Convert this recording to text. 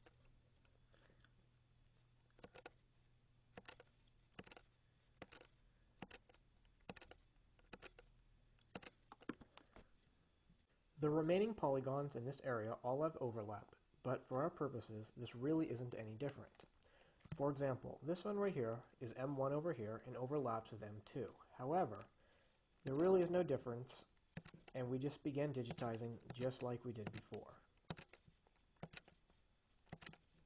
The remaining polygons in this area all have overlap, but for our purposes, this really isn't any different. For example, this one right here is M1 over here and overlaps with M2. However, there really is no difference, and we just begin digitizing just like we did before.